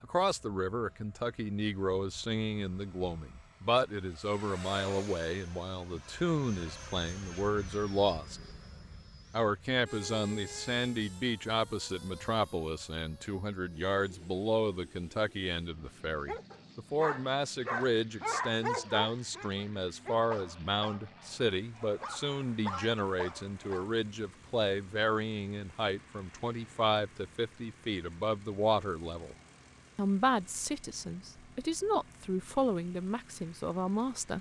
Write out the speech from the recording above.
Across the river, a Kentucky Negro is singing in the gloaming, but it is over a mile away, and while the tune is playing, the words are lost. Our camp is on the sandy beach opposite Metropolis and 200 yards below the Kentucky end of the ferry. The Fort Massac Ridge extends downstream as far as Mound City, but soon degenerates into a ridge of clay varying in height from 25 to 50 feet above the water level. Become bad citizens, it is not through following the maxims of our master,